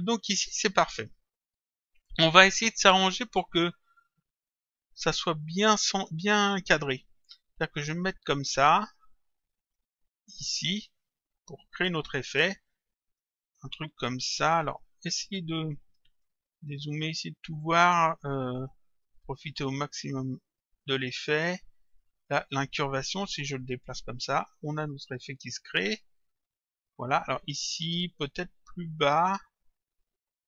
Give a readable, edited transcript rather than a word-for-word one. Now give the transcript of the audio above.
Donc ici, c'est parfait. On va essayer de s'arranger pour que ça soit bien cadré. C'est-à-dire que je vais me mettre comme ça, ici, pour créer notre effet. Un truc comme ça. Alors, essayez de dézoomer, essayer de tout voir. Profiter au maximum de l'effet. Là, l'incurvation, si je le déplace comme ça, on a notre effet qui se crée. Voilà. Alors ici, peut-être plus bas.